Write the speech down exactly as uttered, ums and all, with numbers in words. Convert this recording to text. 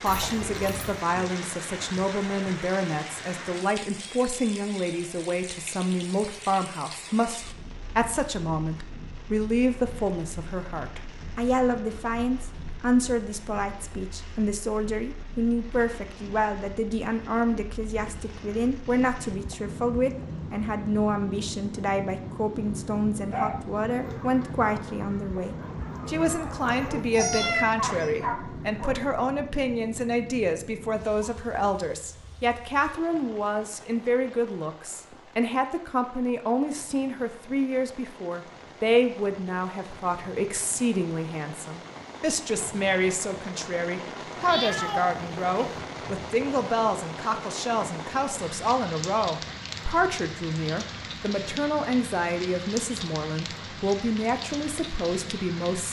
Cautions against the violence of such noblemen and baronets as delight in forcing young ladies away to some remote farmhouse must, at such a moment, relieve the fullness of her heart. A yell of defiance answered this polite speech, and the soldiery, who knew perfectly well that the unarmed ecclesiastic within were not to be trifled with, and had no ambition to die by coping stones and hot water, went quietly on their way. She was inclined to be a bit contrary, and put her own opinions and ideas before those of her elders. Yet Catherine was in very good looks, and had the company only seen her three years before, they would now have thought her exceedingly handsome. Mistress Mary is so contrary. How does your garden grow? With dingle bells and cockle shells and cowslips all in a row. Departure drew near. The maternal anxiety of Missus Morland will be naturally supposed to be most